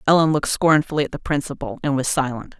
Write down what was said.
Ellen looked scornfully at the principal and was silent.